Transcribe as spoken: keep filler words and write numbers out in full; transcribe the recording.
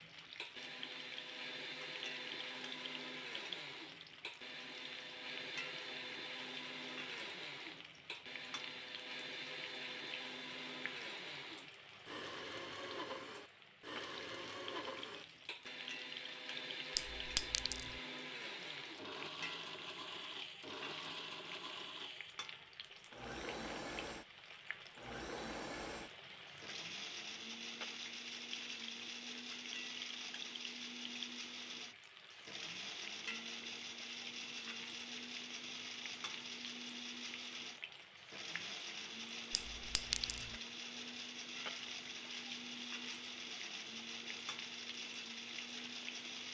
(no speech)